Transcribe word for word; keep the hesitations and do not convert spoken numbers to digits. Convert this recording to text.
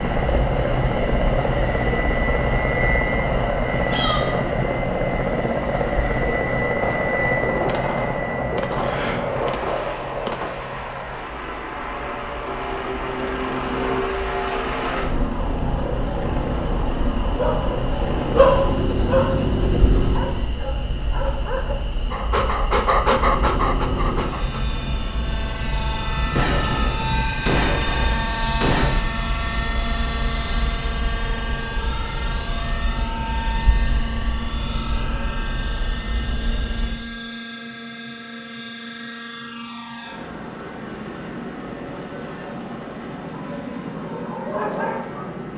(no speech)